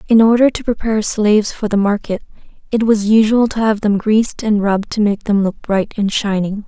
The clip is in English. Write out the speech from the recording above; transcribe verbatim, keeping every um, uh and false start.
In order to prepare slaves for the market, it was usual to have them greased and rubbed to make them look bright and shining.